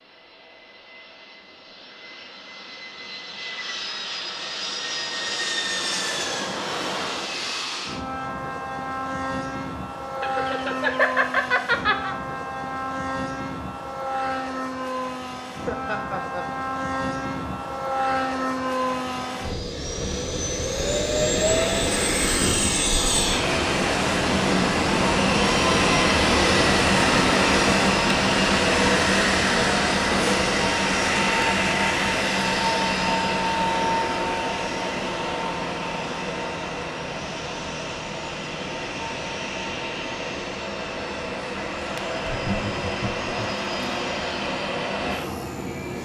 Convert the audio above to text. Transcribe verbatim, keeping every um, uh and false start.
(no speech)